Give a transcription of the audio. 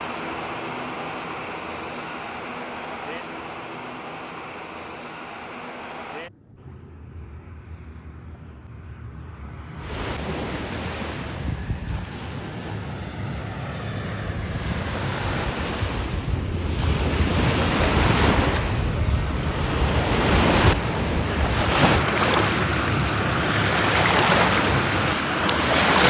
(no speech)